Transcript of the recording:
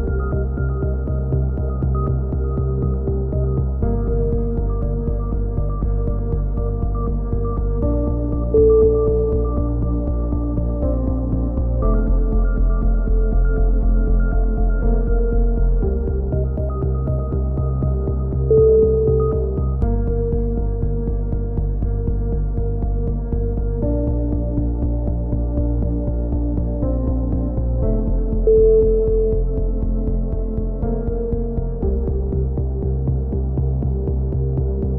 (no speech)